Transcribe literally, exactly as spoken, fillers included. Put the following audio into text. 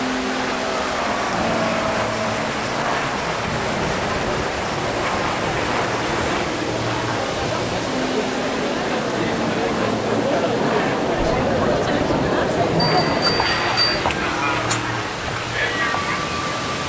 (no speech)